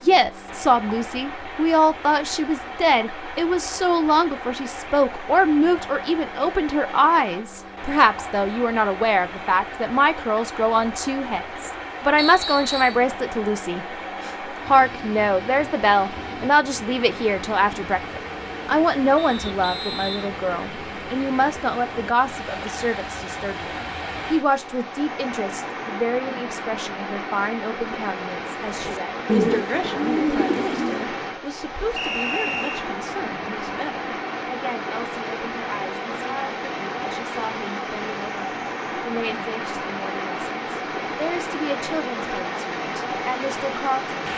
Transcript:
Yes, sobbed Lucy. We all thought she was dead. It was so long before she spoke, or moved, or even opened her eyes. Perhaps, though, you are not aware of the fact that my curls grow on 2 heads. But I must go and show my bracelet to Lucy. Hark, no, there's the bell, and I'll just leave it here till after breakfast. I want no one to love but my little girl, and you must not let the gossip of the servants disturb you. He watched with deep interest the varying expression of her fine, open countenance as she read. Mr. Gresham, the Prime Minister, was supposed to be very much concerned in this matter. Again, Elsie opened her eyes and smiled quickly as she saw him bending over her, when they had finished the morning lessons. There is to be a children's party tonight, at Mr. Carlton's.